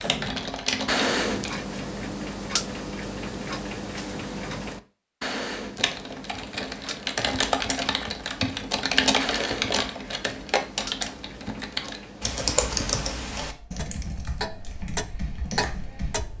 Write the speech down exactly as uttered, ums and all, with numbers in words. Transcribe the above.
(no speech)